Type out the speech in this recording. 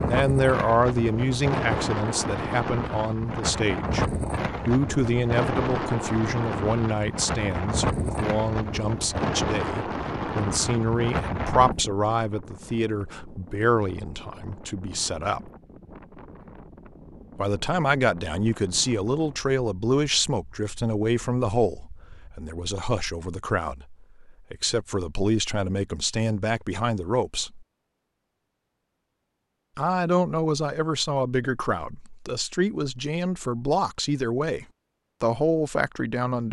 Then there are the amusing accidents that happen on the stage. Due to the inevitable confusion of one-night stands with long jumps each day, when scenery and props arrive at the theater barely in time to be set up. By the time I got down, you could see a little trail of bluish smoke drifting away from the hole, and there was a hush over the crowd, except for the police trying to make them stand back behind the ropes. I don't know as I ever saw a bigger crowd. The street was jammed for blocks either way. The whole factory down on